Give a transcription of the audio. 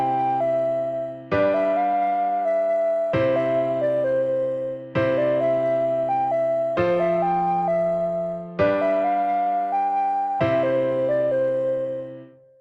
(no speech)